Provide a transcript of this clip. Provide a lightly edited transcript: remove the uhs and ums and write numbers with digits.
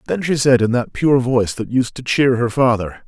Then she said in that pure voice that used to cheer her father,